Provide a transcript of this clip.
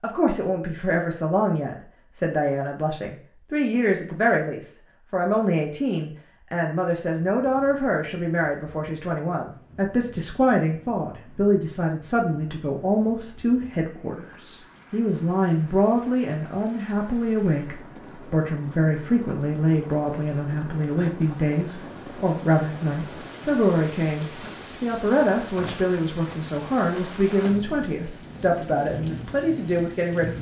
"Of course it won't be for ever so long yet," said Diana, blushing. 3 years at the very least, for I'm only 18, and mother says no daughter of hers shall be married before she's 21. At this disquieting thought, Billy decided suddenly to go almost to headquarters. He was lying broadly and unhappily awake. Bertram very frequently lay broadly and unhappily awake these days, or rather nights. February came. The operetta, for which Billy was working so hard, was to begin on the 20th. Duff about it, and plenty to do with getting ready for